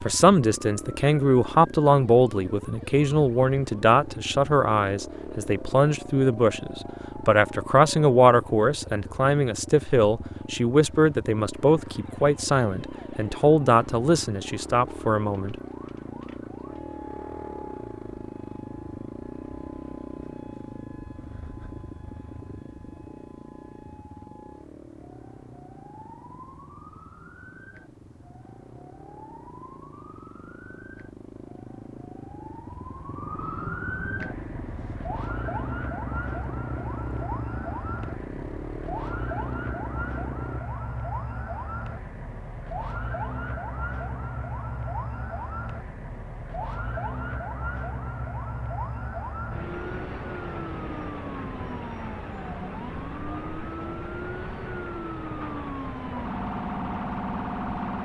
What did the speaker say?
For some distance, the kangaroo hopped along boldly with an occasional warning to Dot to shut her eyes as they plunged through the bushes, but after crossing a watercourse and climbing a stiff hill, she whispered that they must both keep quite silent, and told Dot to listen as she stopped for a moment.